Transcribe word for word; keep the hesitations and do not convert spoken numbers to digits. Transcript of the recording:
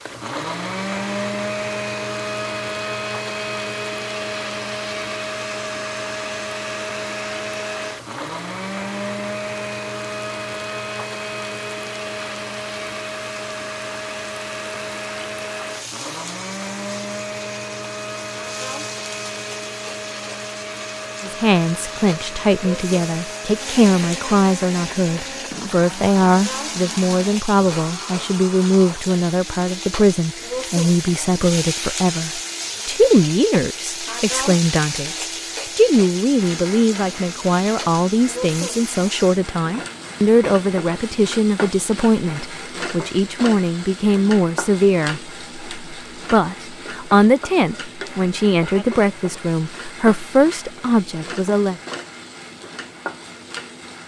Hands clenched tightly together. Take care my cries are not heard, for if they are, it is more than probable I should be removed to another part of the prison, and we be separated forever. Two years! Exclaimed Dantes. Do you really believe I can acquire all these things in so short a time? Pondered over the repetition of the disappointment, which each morning became more severe. But on the tenth, when she entered the breakfast room, her first object was a letter.